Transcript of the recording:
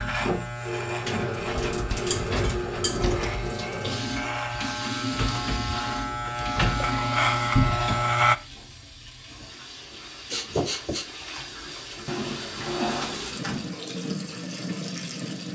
(no speech)